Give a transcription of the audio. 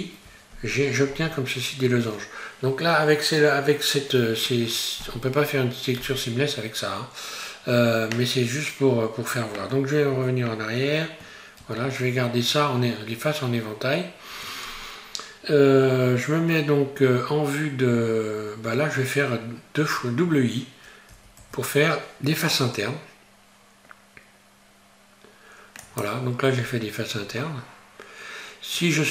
j'obtiens comme ceci des losanges. Donc là, on ne peut pas faire une texture seamless avec ça, hein. Mais c'est juste pour faire voir. Donc je vais revenir en arrière. Voilà, je vais garder ça, les faces en éventail. Je me mets donc en vue de... là, je vais faire double I pour faire des faces internes. Voilà, donc là, j'ai fait des faces internes. Si je